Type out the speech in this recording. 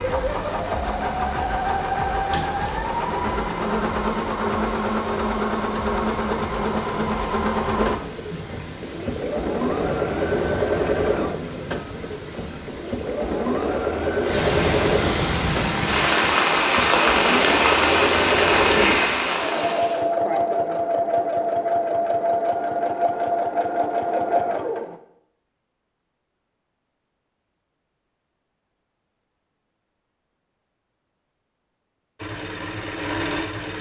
(no speech)